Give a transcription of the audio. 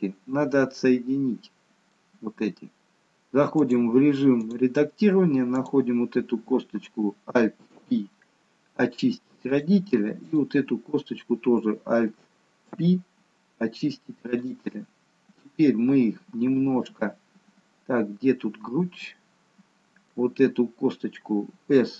надо отсоединить вот эти. Заходим в режим редактирования, находим вот эту косточку Alt-P, очистить родителя, и вот эту косточку тоже Alt-P, очистить родителя. Теперь мы их немножко, так, где тут грудь, вот эту косточку S